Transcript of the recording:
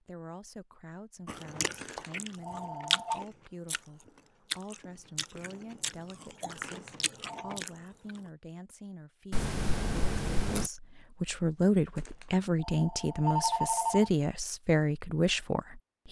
There were also crowds and crowds of tiny men and women, all beautiful, all dressed in brilliant, delicate dresses, all laughing or dancing or feasting at tables, which were loaded with every dainty the most fastidious fairy could wish for.